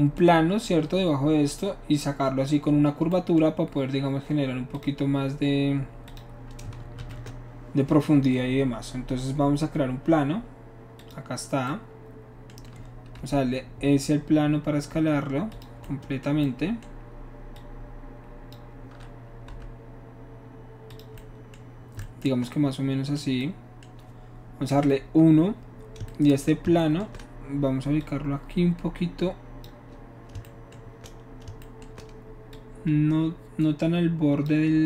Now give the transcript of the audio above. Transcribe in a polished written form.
un plano, ¿cierto? Debajo de esto y sacarlo así con una curvatura para poder, digamos, generar un poquito más de profundidad y demás. Entonces vamos a crear un plano. Acá está. Vamos a darle ese al plano para escalarlo completamente. Digamos que más o menos así. Vamos a darle 1 y a este plano vamos a ubicarlo aquí un poquito, no tan al borde